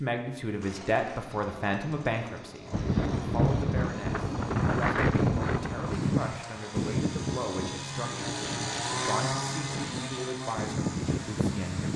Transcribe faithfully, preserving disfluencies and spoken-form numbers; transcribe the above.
magnitude of his debt before the phantom of bankruptcy, followed the baronet, who after being momentarily crushed under the weight of the blow which had struck him, gone to seek his legal advisor, Lucien